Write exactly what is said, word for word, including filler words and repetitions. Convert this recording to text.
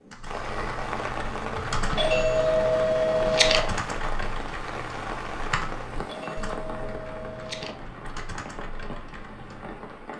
(no speech)